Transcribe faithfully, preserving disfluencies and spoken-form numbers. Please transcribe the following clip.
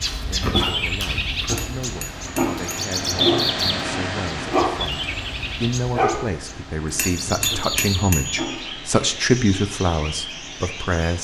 They have no light, no work, they cared so well for the front. In no other place could they receive such touching homage, such tribute of flowers, of prayers,